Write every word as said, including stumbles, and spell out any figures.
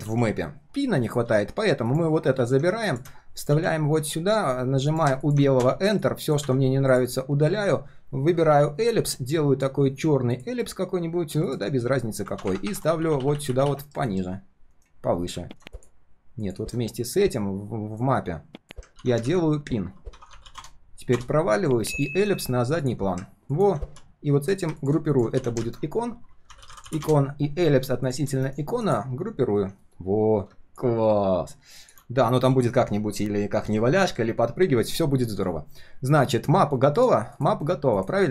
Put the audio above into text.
в мэпе. Пина не хватает, поэтому мы вот это забираем, вставляем вот сюда, нажимаю у белого Enter, все, что мне не нравится, удаляю, выбираю эллипс, делаю такой черный эллипс какой-нибудь, ну, да, без разницы какой, и ставлю вот сюда вот пониже, повыше. Нет, вот вместе с этим в, в мапе я делаю пин. Теперь проваливаюсь и эллипс на задний план. Во, и вот с этим группирую. Это будет икон, икон и эллипс относительно икона группирую. Во, класс. Да, ну там будет как-нибудь или как неваляшка, или подпрыгивать, все будет здорово. Значит, мапа готова? Мапа готова, правильно?